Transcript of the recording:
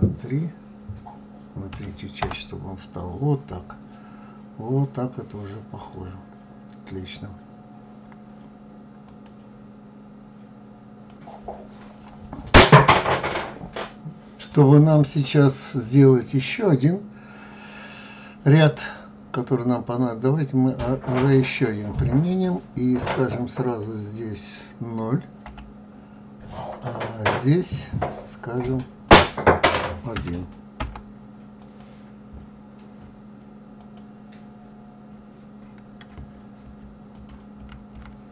3 на третью часть, чтобы он встал. Вот так. Вот так это уже похоже. Отлично. Чтобы нам сейчас сделать еще один ряд, который нам понадобится, давайте мы уже еще один применим и скажем сразу здесь 0, а здесь скажем 1.